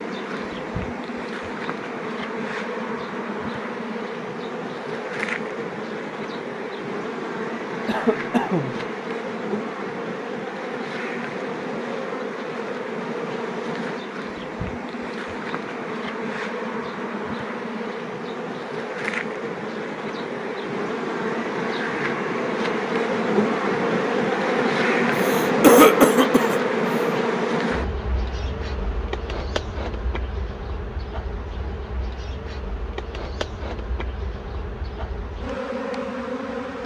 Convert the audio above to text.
(no speech)